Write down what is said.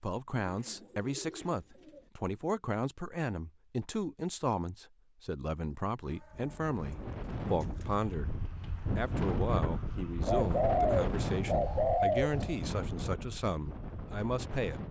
12 crowns every 6 months, 24 crowns per annum in 2 instalments," said Levin promptly and firmly. Falk pondered. After a while he resumed the conversation. "I guarantee such and such a sum. I must pay it.